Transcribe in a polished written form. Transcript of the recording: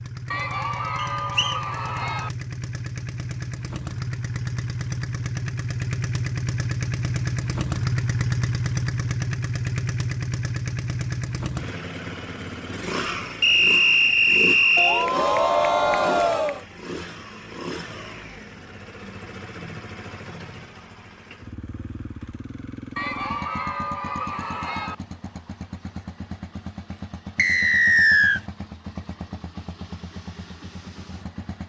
(no speech)